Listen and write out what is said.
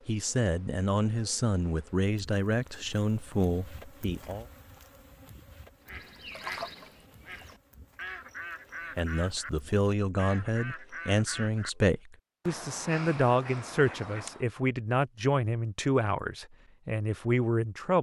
he said, and on his son with rays direct shone full, and thus the filial Godhead, answering, spake. He was to send the dog in search of us if we did not join him in 2 hours, and if we were in trouble,